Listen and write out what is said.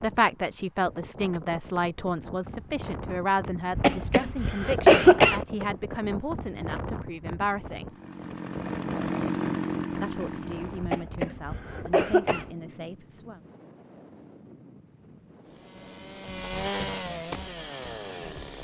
The fact that she felt the sting of their sly taunts was sufficient to arouse in her the distressing conviction that he had become important enough to prove embarrassing. "That ought to do," he murmured to himself, and placing it in the safe, swung.